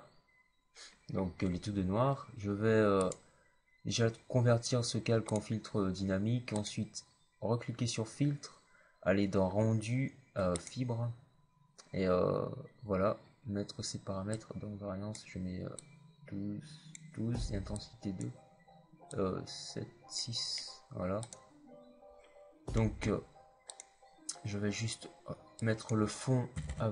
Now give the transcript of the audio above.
Donc l'étui de noir. Je vais déjà convertir ce calque en filtre dynamique. Ensuite, recliquer sur filtre, aller dans rendu, fibre. Et voilà, mettre ces paramètres dans variance. Je mets 12 et intensité 2. 7, 6. Voilà. Donc je vais juste mettre le fond